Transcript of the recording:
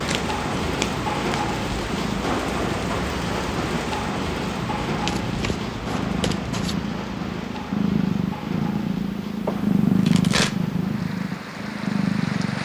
(no speech)